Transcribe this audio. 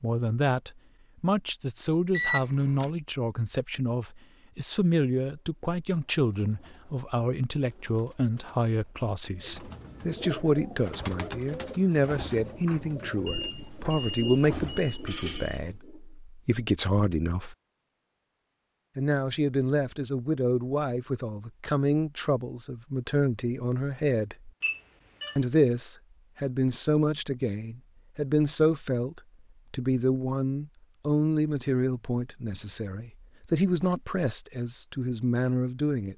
More than that, much that soldiers have no knowledge or conception of is familiar to quite young children of our intellectual and higher classes. That's just what it does, my dear. You never said anything truer. Poverty will make the best people bad, if it gets hard enough. And now she had been left as a widowed wife with all the coming troubles of maternity on her head. And this had been so much to gain, had been so felt to be the one only material point necessary, that he was not pressed as to his manner of doing it.